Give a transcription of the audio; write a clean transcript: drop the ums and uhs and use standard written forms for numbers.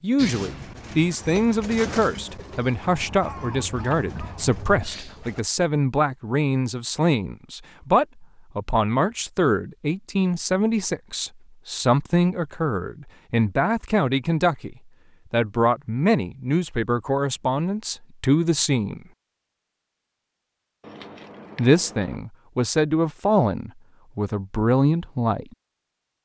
Usually, these things of the accursed have been hushed up or disregarded, suppressed like the 7 black rains of Slains. But upon March 3rd, 1876, something occurred in Bath County, Kentucky, that brought many newspaper correspondents to the scene. This thing was said to have fallen with a brilliant light.